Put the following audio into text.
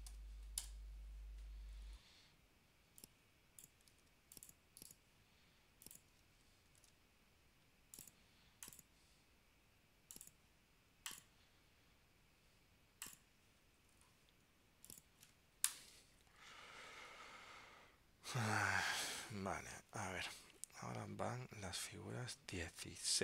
Vale, a ver, ahora van las figuras 16.